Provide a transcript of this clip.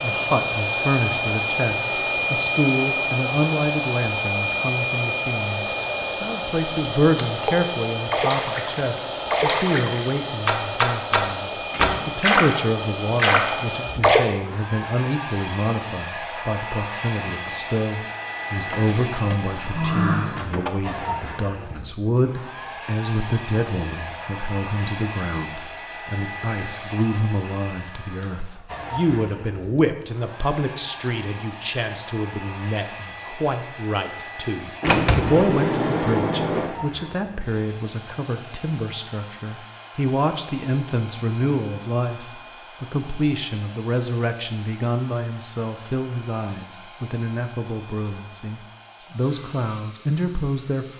The hut was furnished with a chest, a stool, and an unlighted lantern hung from the ceiling. I would place his burden carefully on the top of the chest for fear of awakening and terrifying it. The temperature of the water which it contained had been unequally modified by the proximity of the stove. He was overcome by fatigue and the weight of the darkness would, as with the dead woman, have held him to the ground, and the ice glued him alive to the earth. You would have been whipped in the public street had you chanced to have been met, and quite right, too. The boy went to the bridge, which at that period was a covered timber structure. He watched the infant's renewal of life, the completion of the resurrection begun by himself fill his eyes with an ineffable brilliancy. Those clouds interposed their